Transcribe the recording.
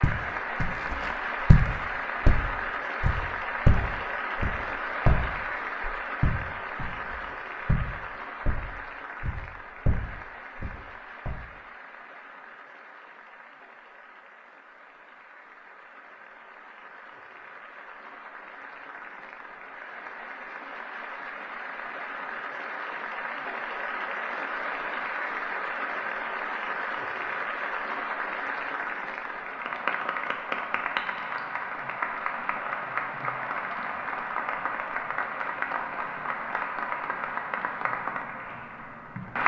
(no speech)